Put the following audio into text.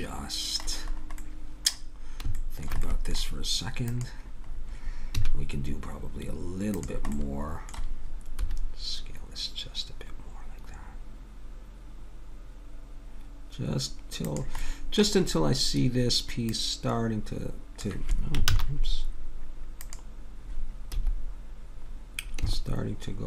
just think about this for a second. We can do probably a little bit more. Scale this just a bit more like that. Just until I see this piece starting to oops. Starting to go